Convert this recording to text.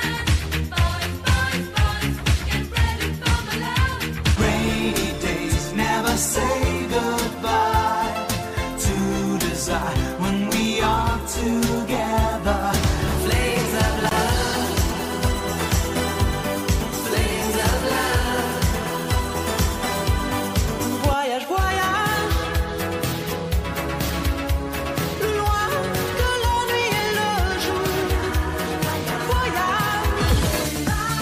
(no speech)